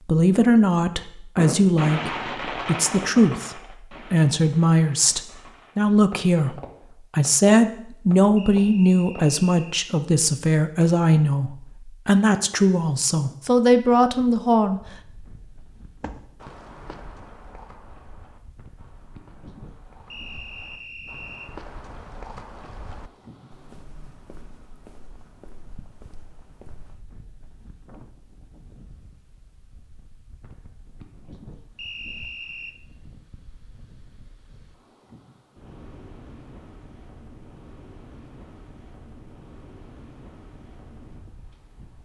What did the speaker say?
Believe it or not, as you like, it's the truth, answered Meyerst. Now look here, I said nobody knew as much of this affair as I know, and that's true also. So they brought him the horn.